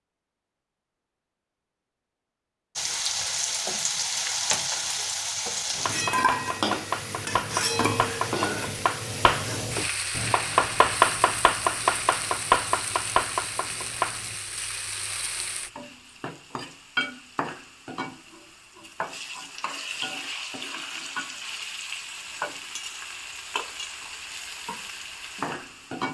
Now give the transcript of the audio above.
(no speech)